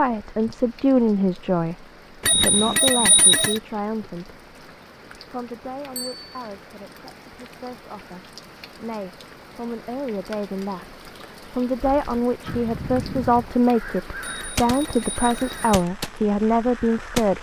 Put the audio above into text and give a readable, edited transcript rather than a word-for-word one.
quiet and subdued in his joy, but not the less was he triumphant. From the day on which Eric had accepted his first offer, nay, from an earlier day than that, from the day on which he had first resolved to make it, down to the present hour, he had never been stirred